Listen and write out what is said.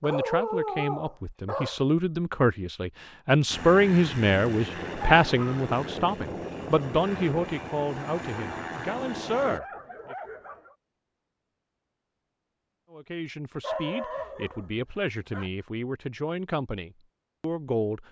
When the traveller came up with them he saluted them courteously, and spurring his mare was passing them without stopping. But Don Quixote called out to him, "Gallant sir, no occasion for speed. It would be a pleasure to me if we were to join company. Your gold